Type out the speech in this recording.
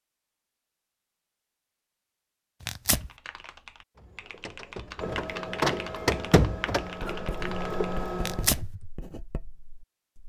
(no speech)